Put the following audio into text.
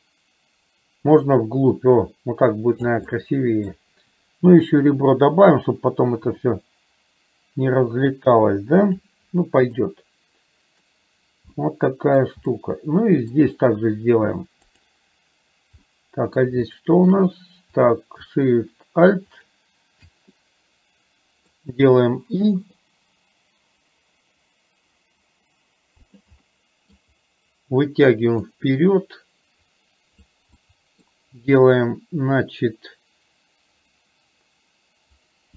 Можно вглубь. О, ну так будет, наверное, красивее. Ну, еще ребро добавим, чтобы потом это все не разлеталось, да? Ну, пойдет. Вот такая штука. Ну, и здесь также сделаем. Так, а здесь что у нас? Так, Shift-Alt. Делаем И. Вытягиваем вперед. Делаем, значит,